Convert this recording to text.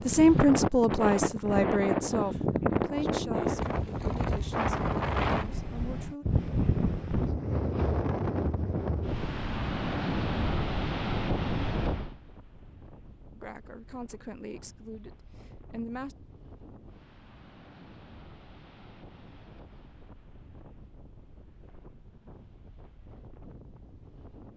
The same principle applies to the library itself. Plain shelves with good editions of old volumes are more truly are consequently excluded, and the mass